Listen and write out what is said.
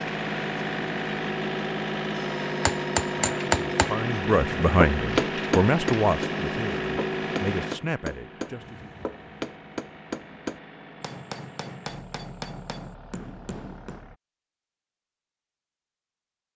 Fine brush behind him, for Master Wasp the tailor made a snap at it just as he thought.